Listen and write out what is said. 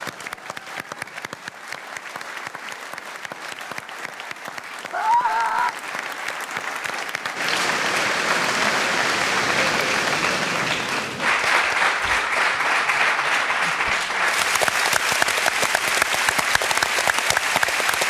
(no speech)